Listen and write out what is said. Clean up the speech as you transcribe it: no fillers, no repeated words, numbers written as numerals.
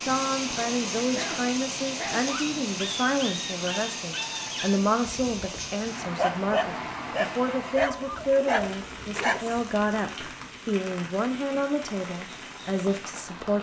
Sean planning village kindnesses, and heeding the silence of her husband, and the monosyllabic answers of Margaret. Before the things were cleared away, Mr. Hale got up, leaning one hand on the table, as if to support